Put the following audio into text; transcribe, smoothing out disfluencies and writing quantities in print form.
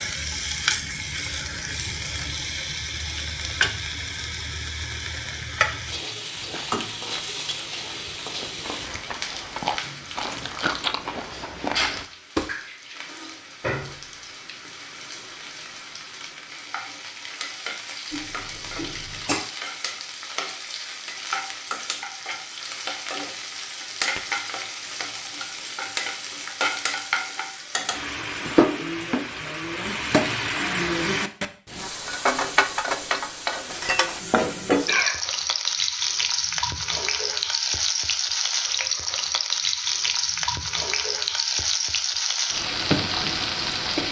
(no speech)